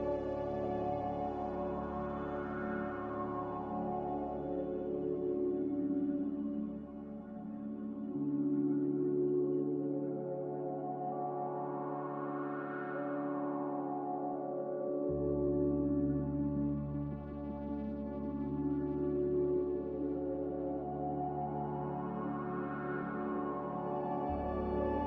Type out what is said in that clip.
(no speech)